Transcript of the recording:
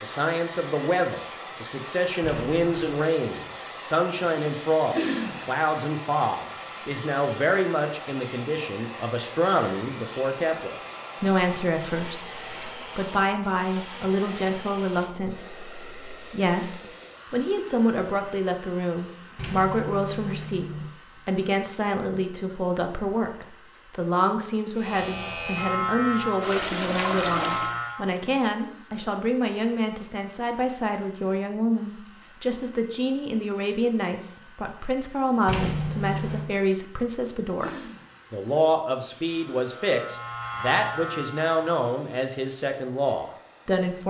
the science of the weather, the succession of winds and rain, sunshine and frost, clouds and fog, is now very much in the condition of astronomy before Kepler. No answer at first, but by and by, a little gentle, reluctant yes. When he had somewhat abruptly left the room, Margaret rose from her seat and began silently to fold up her work. The long seams were heavy and had an unusual weight to her languid arms. When I can, I shall bring my young man to stand side by side with your young woman, just as the genie in the Arabian Nights brought Prince Caerlmazen to match with the fairies Princess Badoura. The law of speed was fixed, that which is now known as his second law. Done in